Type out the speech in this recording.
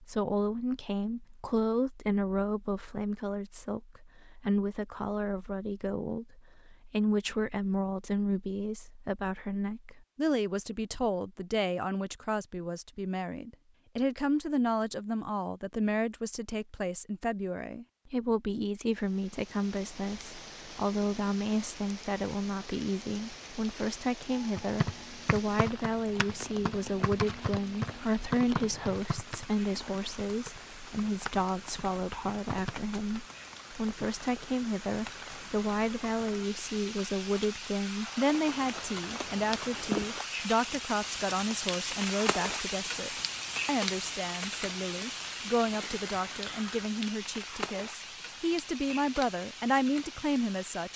So Olwen came, clothed in a robe of flame-colored silk, and with a collar of ruddy gold, in which were emeralds and rubies, about her neck. Lily was to be told the day on which Crosbie was to be married. It had come to the knowledge of them all that the marriage was to take place in February. "It will be easy for me to compass this, although thou mayest think that it will not be easy. When first I came hither, the wide valley you see was a wooded glen. Arthur and his hosts and his horses and his dogs followed hard after him. When first I came hither, the wide valley you see was a wooded glen." Then they had tea, and after tea Dr. Crofts got on his horse and rode back to Guestwick. "I understand," said Lily, going up to the doctor and giving him her cheek to kiss. "He is to be my brother, and I mean to claim him as such